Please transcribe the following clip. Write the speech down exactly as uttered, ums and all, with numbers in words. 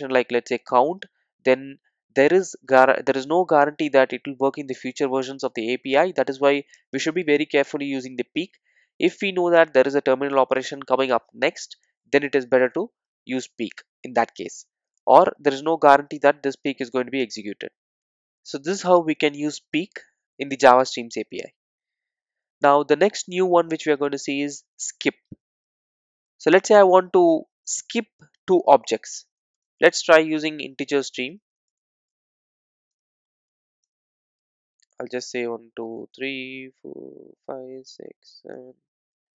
like let's say count, then there is there is no guarantee that it will work in the future versions of the A P I. That is why we should be very carefully using the peek. If we know that there is a terminal operation coming up next, then it is better to use peek in that case, or there is no guarantee that this peek is going to be executed. So this is how we can use peek in the Java Streams A P I. Now the next new one which we are going to see is skip. So let's say I want to skip two objects. Let's try using integer stream. I'll just say one, two, three, four, five, six, seven.